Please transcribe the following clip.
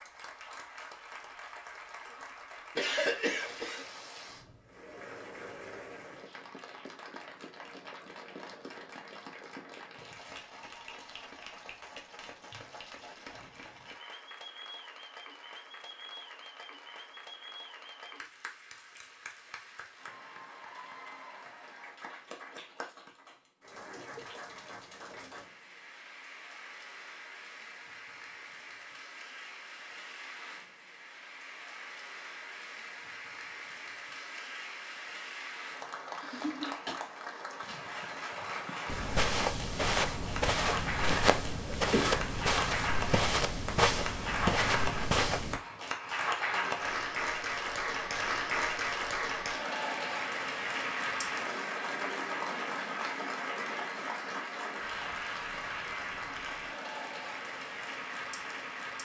(no speech)